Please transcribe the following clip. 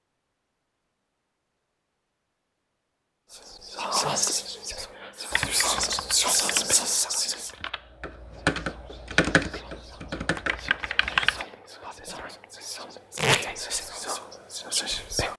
(no speech)